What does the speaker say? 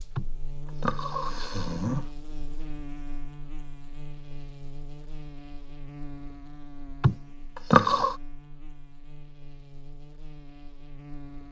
(no speech)